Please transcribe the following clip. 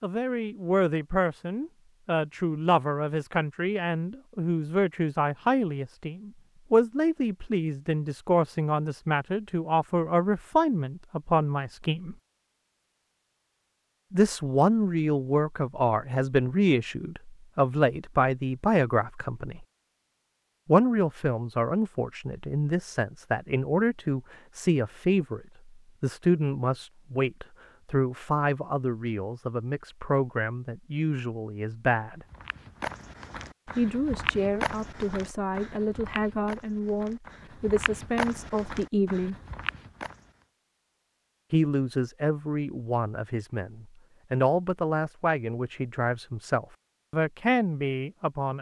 a very worthy person, a true lover of his country, and whose virtues I highly esteem, was lately pleased in discoursing on this matter to offer a refinement upon my scheme. This one real work of art has been reissued of late by the Biograph Company. One-reel films are unfortunate in this sense that in order to see a favorite, the student must wait through 5 other reels of a mixed program that usually is bad. He drew his chair up to her side, a little haggard and worn with the suspense of the evening. He loses every one of his men, and all but the last wagon which he drives himself. There can be, upon